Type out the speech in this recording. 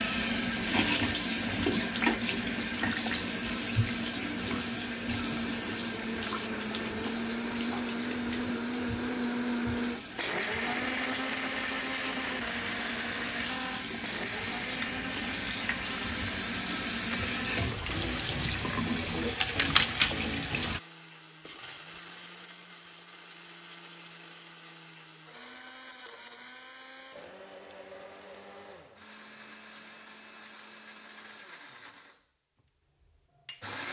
(no speech)